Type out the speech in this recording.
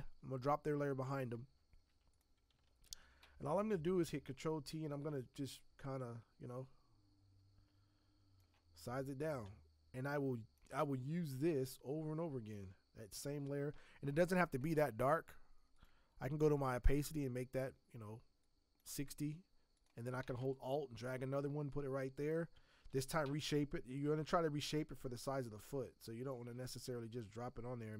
I'm going to drop their layer behind them. And all I'm going to do is hit Control T, and I'm going to just kind of, you know, size it down. And I will use this over and over again, that same layer. And it doesn't have to be that dark. I can go to my opacity and make that, you know, 60. And then I can hold Alt and drag another one, put it right there. This time reshape it. You're going to try to reshape it for the size of the foot. So you don't want to necessarily just drop it on there